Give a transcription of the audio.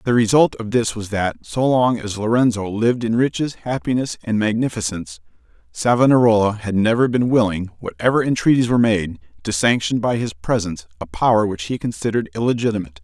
The result of this was that, so long as Lorenzo lived in riches, happiness, and magnificence, Savonarola had never been willing, whatever entreaties were made, to sanction by his presence a power which he considered illegitimate.